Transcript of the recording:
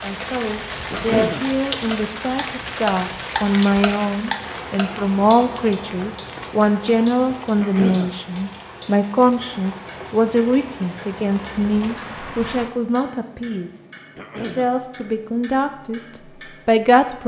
And so they are here in the sack dark on my own, and from all creatures one general condemnation. My conscience was a witness against me which I could not appease. Self to be conducted by God's